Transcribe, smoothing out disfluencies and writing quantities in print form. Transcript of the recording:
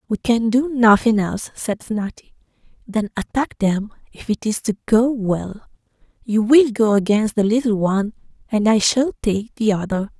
"We can do nothing else," said Snati. "Then attack them if it is to go well. You will go against the little one, and I shall take the other."